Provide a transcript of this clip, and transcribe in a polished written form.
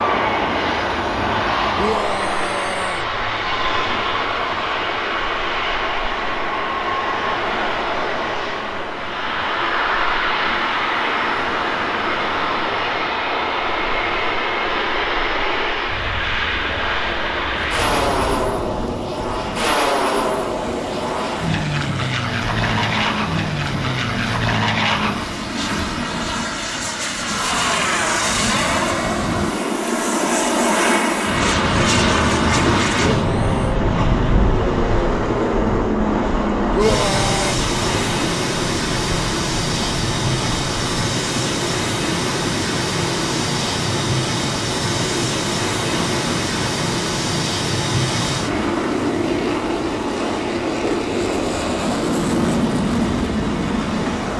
(no speech)